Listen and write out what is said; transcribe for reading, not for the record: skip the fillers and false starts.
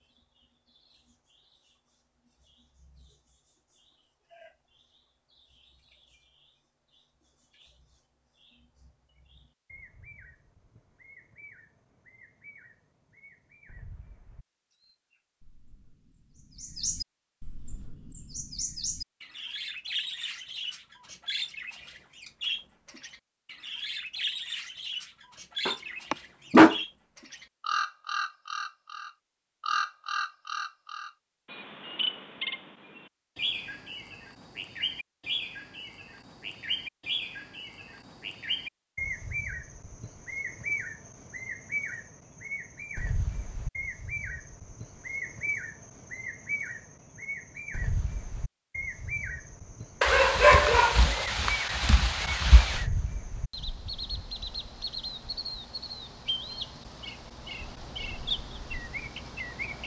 (no speech)